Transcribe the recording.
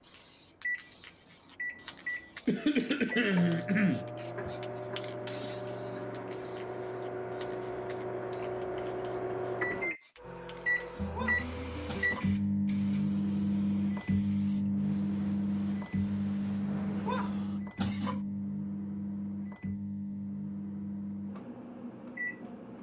(no speech)